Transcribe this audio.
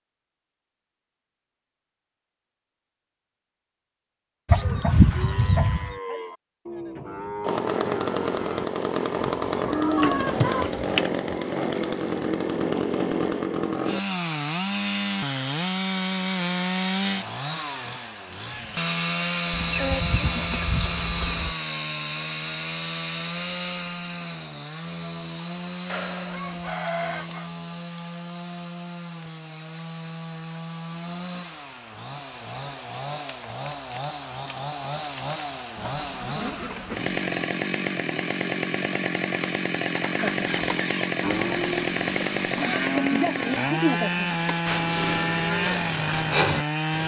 Exactly. Speaking of that,